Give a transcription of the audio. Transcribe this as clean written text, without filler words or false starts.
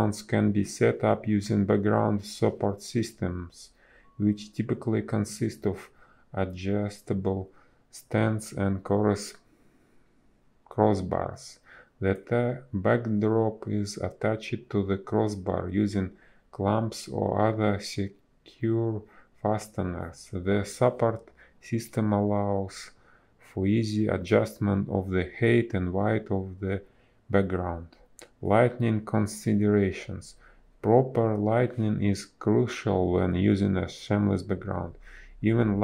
Backgrounds can be set up using background support systems, which typically consist of adjustable stands and crossbars. The backdrop is attached to the crossbar using clamps or other secure fasteners. The support system allows for easy adjustment of the height and width of the background. Lighting considerations. Proper lighting is crucial when using a seamless background. Even